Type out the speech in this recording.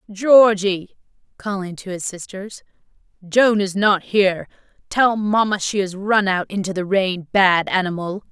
"Georgie," calling to his sisters, "Joan is not here. Tell Mamma she has run out into the rain, bad animal."